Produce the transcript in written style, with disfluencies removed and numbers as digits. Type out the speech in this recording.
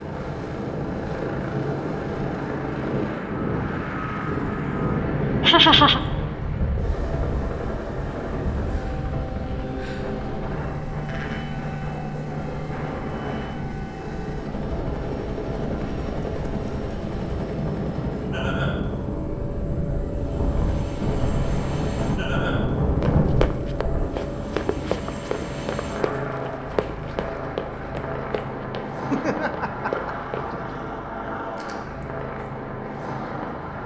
(no speech)